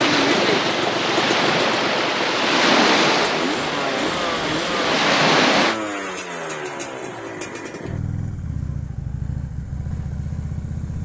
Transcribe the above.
(no speech)